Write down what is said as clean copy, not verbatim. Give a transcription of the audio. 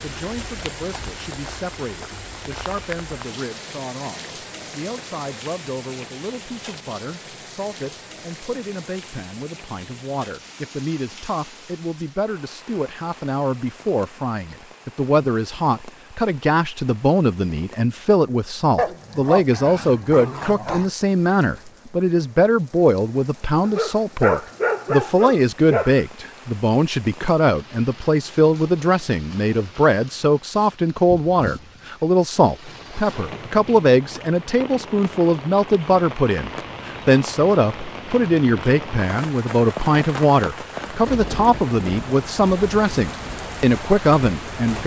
The joints of the brisket should be separated, the sharp ends of the ribs sawed off, the outside rubbed over with a little piece of butter, salt it, and put it in a bake pan with a pint of water. If the meat is tough, it will be better to stew it half an hour before frying it. If the weather is hot, cut a gash to the bone of the meat and fill it with salt. The leg is also good cooked in the same manner, but it is better boiled with a pound of salt pork. The fillet is good baked. The bone should be cut out and the place filled with a dressing made of bread soaked soft in cold water, a little salt, pepper, a couple of eggs, and a tablespoonful of melted butter put in. Then sew it up, put it in your bake pan with about a pint of water. Cover the top of the meat with some of the dressing in a quick oven and